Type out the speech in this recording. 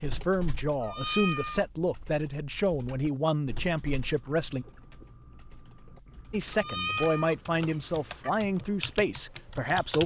His firm jaw assumed the set look that it had shown when he won the championship wrestling. Any second, the boy might find himself flying through space, perhaps over